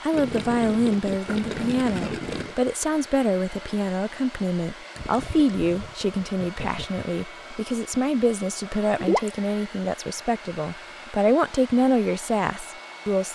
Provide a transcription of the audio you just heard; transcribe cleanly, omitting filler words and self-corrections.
I love the violin better than the piano, but it sounds better with a piano accompaniment. I'll feed you, she continued passionately, because it's my business to put up and take in anything that's respectable, but I won't take none of your sass.